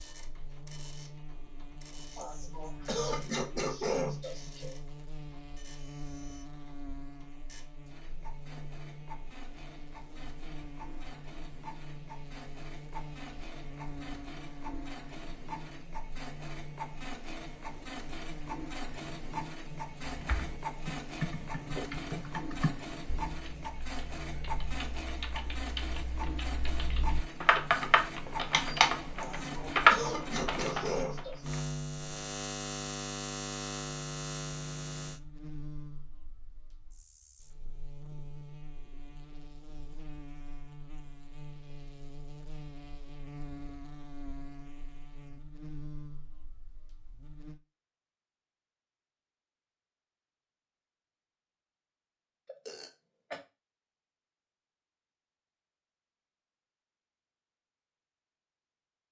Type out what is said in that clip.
(no speech)